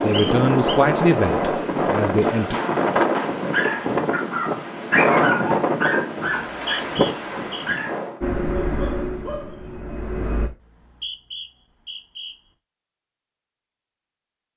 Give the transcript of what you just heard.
Their return was quietly read as they entered.